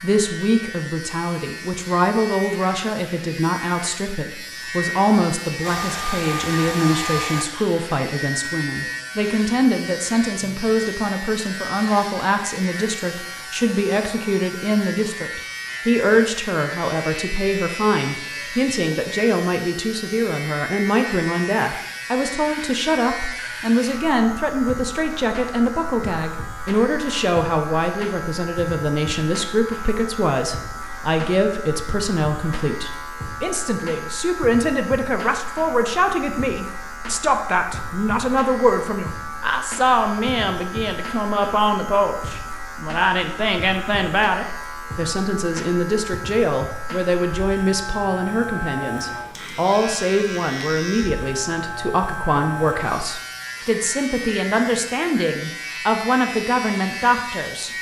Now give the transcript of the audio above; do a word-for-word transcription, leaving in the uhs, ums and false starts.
This week of brutality, which rivaled old Russia if it did not outstrip it, was almost the blackest page in the administration's cruel fight against women. They contended that sentence imposed upon a person for unlawful acts in the district should be executed in the district. He urged her, however, to pay her fine, hinting that jail might be too severe on her and might bring on death. I was told to shut up, and was again threatened with a straitjacket and a buckle gag. In order to show how widely representative of the nation this group of pickets was, I give its personnel complete. Instantly, Superintendent Whitaker rushed forward, shouting at me, "Stop that! Not another word from you!" I saw men begin to come up on the porch, but I didn't think anything about it. Their sentences in the district jail, where they would join Miss Paul and her companions. All save one were immediately sent to Occoquan Workhouse. Did sympathy and understanding of one of the government doctors